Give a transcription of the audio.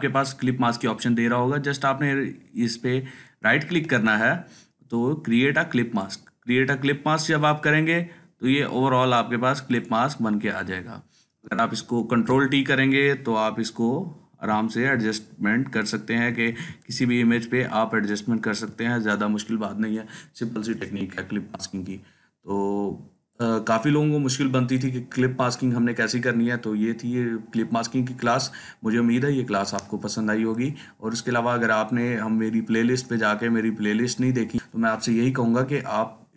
आपके पास clip mask की option दे रहा होगा, जस्ट आपने इस पे राइट क्लिक करना है तो क्रिएट अ क्लिप मास्क जब आप करेंगे तो ये ओवरऑल आपके पास क्लिप मास्क बन के आ जाएगा। अगर आप इसको Ctrl+T करेंगे तो आप इसको आराम से एडजस्टमेंट कर सकते हैं कि किसी भी इमेज पे आप एडजस्टमेंट कर सकते हैं, ज़्यादा मुश्किल बात नहीं है, सिंपल सी टेक्निक है क्लिप मास्किंग की। तो काफ़ी लोगों को मुश्किल बनती थी कि क्लिप मास्किंग हमने कैसे करनी है, तो ये थी क्लिप मास्किंग की क्लास। मुझे उम्मीद है ये क्लास आपको पसंद आई होगी। और इसके अलावा अगर आपने मेरी प्लेलिस्ट पे जाके मेरी प्लेलिस्ट नहीं देखी तो मैं आपसे यही कहूँगा कि आप